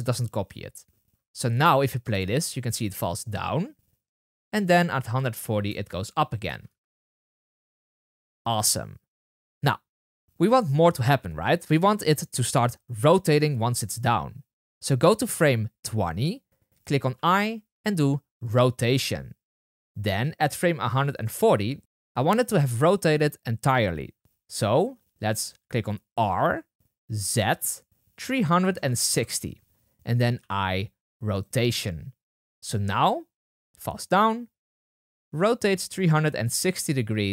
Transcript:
it doesn't copy it. So now if you play this, you can see it falls down. And then at 140, it goes up again. Awesome. Now, we want more to happen, right? We want it to start rotating once it's down. So go to frame 20, click on I, and do rotation. Then at frame 140, I want it to have rotated entirely. So let's click on R, Z, 360, and then I, rotation. So now, falls down, rotates 360 degrees,